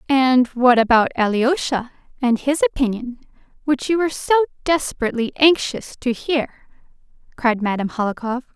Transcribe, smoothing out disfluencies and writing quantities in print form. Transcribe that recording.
And what about Alyosha and his opinion, which you were so desperately anxious to hear?" cried Madame Holikov.